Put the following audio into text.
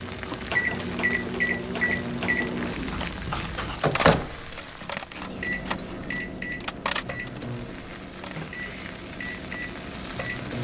(no speech)